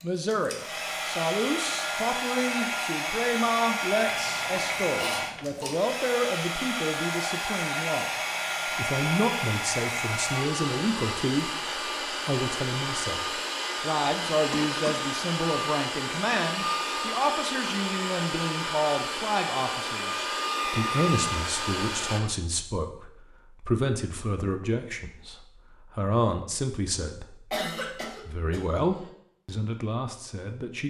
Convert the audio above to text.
Missouri. Salus, Populi, Suprema, Lex, Estoy. Let the welfare of the people be the supreme law. If I'm not made safe from sneers in a week or two, I will tell him myself. Flags are used as the symbol of rank and command, the officers using them being called flag officers. The earnestness with which Thomasin spoke prevented further objections. Her aunt simply said, "Very well," and at last said that she